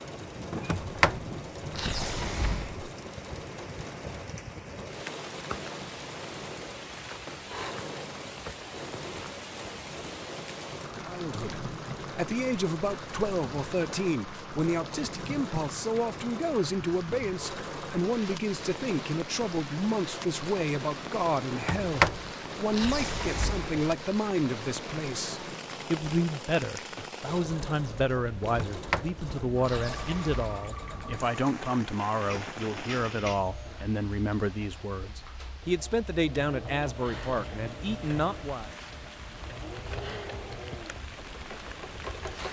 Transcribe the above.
At the age of about 12 or 13, when the autistic impulse so often goes into abeyance, and one begins to think in a troubled, monstrous way about God and hell, one might get something like the mind of this place. It would be better, 1,000 times better and wiser, to leap into the water and end it all. If I don't come tomorrow, you'll hear of it all, and then remember these words. He had spent the day down at Asbury Park and had eaten not wise.